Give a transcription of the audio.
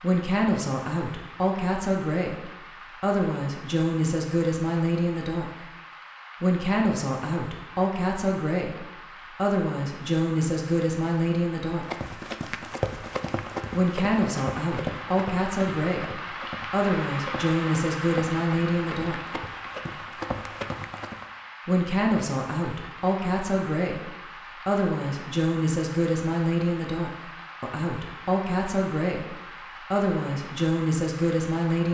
When candles are out, all cats are gray. Otherwise, Joan is as good as my lady in the dark. When candles are out, all cats are gray. Otherwise, Joan is as good as my lady in the dark. When candles are out, all cats are gray. Otherwise, Joan is as good as my lady in the dark. When candles are out, all cats are gray. Otherwise, Joan is as good as my lady in the dark. Out, all cats are gray. Otherwise, Joan is as good as my lady.